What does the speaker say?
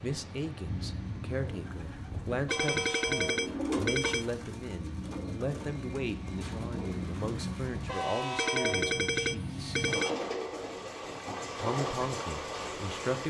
Miss Aikens, caretaker, glanced at the street, and then she let them in, and left them to wait in the drawing room amongst furniture all mysterious with sheets. Tommy Tonkin, instructed